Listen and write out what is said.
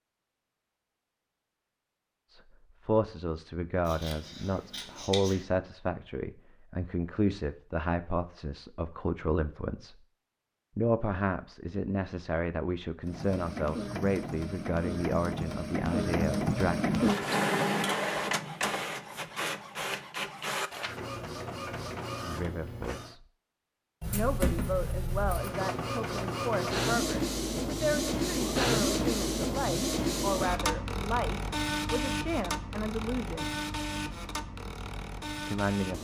forces us to regard as not wholly satisfactory and conclusive the hypothesis of cultural influence. Nor perhaps is it necessary that we should concern ourselves greatly regarding the origin of the idea of Dracula. River force. Nobody wrote as well as that Copeland Forest Herbert, but there is a pretty general agreement that life, or rather, life, was a sham and a delusion. Commanding a